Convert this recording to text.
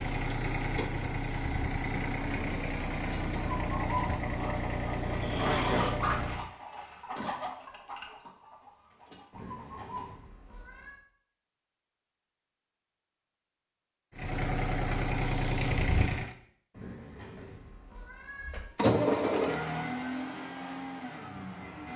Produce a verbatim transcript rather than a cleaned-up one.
(no speech)